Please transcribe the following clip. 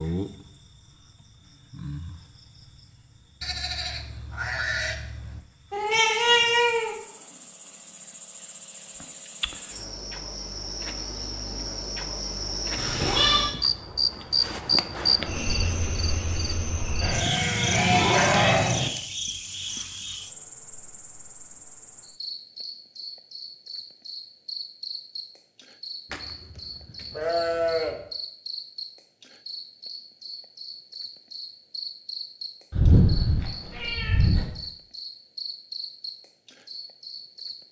(no speech)